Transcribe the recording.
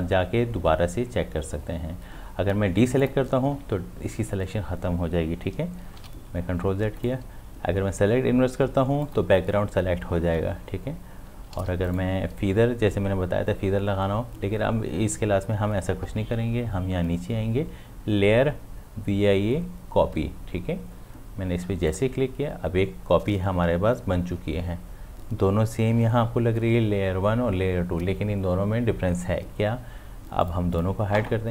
जाके दोबारा से चेक कर सकते हैं। अगर मैं डी सेलेक्ट करता हूँ तो इसकी सिलेक्शन ख़त्म हो जाएगी, ठीक है। मैं कंट्रोल Z किया। अगर मैं सेलेक्ट इन्वर्स करता हूँ तो बैकग्राउंड सेलेक्ट हो जाएगा, ठीक है। और अगर मैं फीदर, जैसे मैंने बताया था फीदर लगाना हो, लेकिन अब इस क्लास में हम ऐसा कुछ नहीं करेंगे। हम यहाँ नीचे आएंगे, लेयर VIA कॉपी, ठीक है। मैंने इस पर जैसे क्लिक किया, अब एक कॉपी हमारे पास बन चुकी है। दोनों सेम यहाँ आपको लग रही है, लेयर 1 और लेयर 2, लेकिन इन दोनों में डिफरेंस है क्या। अब हम दोनों को हाइड करते हैं।